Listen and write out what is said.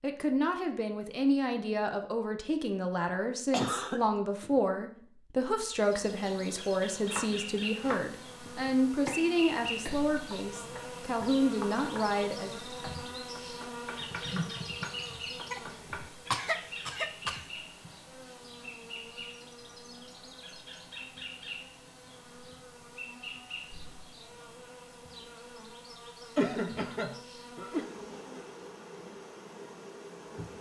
It could not have been with any idea of overtaking the latter, since, long before, the hoof-strokes of Henry's horse had ceased to be heard, and proceeding at a slower pace, Calhoun did not ride as...